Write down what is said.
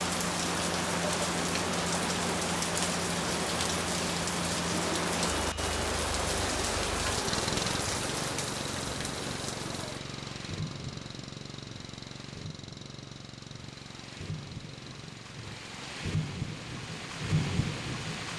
(no speech)